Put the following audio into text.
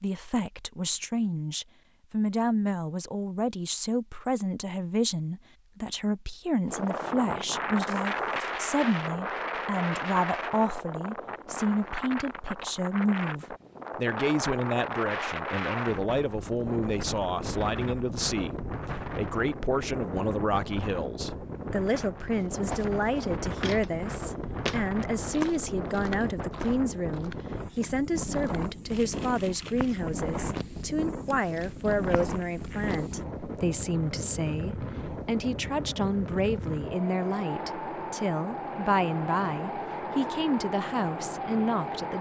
The effect was strange, for Madame Merle was already so present to her vision that her appearance in the flesh was like suddenly, and rather awfully, seeing a painted picture move. Their gaze went in that direction, and under the light of a full moon they saw, sliding into the sea, a great portion of one of the rocky hills. The little prince was delighted to hear this, and as soon as he had gone out of the queen's room, he sent his servant to his father's greenhouses to inquire for a rosemary plant, they seemed to say, and he trudged on bravely in their light, till, by and by, he came to the house and knocked at the